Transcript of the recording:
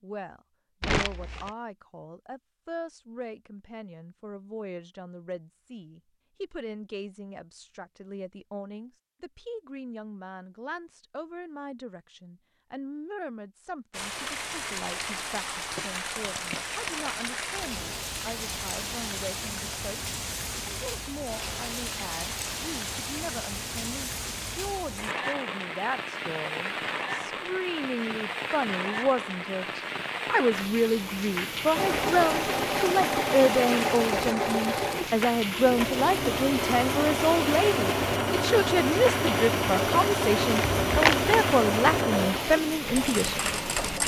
Well, you're what I call a first-rate companion for a voyage down the Red Sea," he put in, gazing abstractedly at the awnings. The pea-green young man glanced over in my direction and murmured something to the socialite whose back was turned toward me. I did not understand this. I retired, running away from the approach. And what's more, I may add, you could never understand me. Georgie told me that story. Screamingly funny, wasn't it? I was really grieved, for I had grown to like the urbane old gentleman, as I had grown to like the cantankerous old lady. It showed she had missed the drift of our conversation and was therefore lacking in feminine intuition.